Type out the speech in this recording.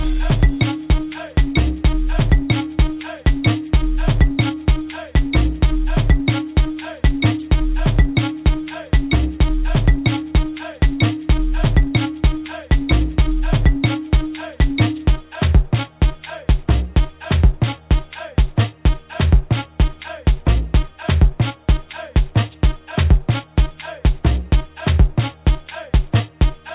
(no speech)